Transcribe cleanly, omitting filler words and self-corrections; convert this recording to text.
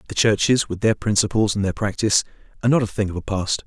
The churches, with their principles and their practice, are not a thing of the past.